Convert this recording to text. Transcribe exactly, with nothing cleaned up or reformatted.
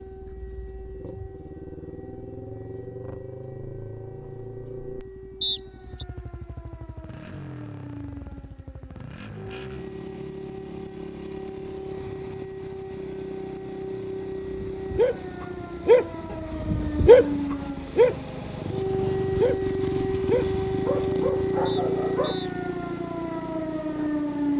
(no speech)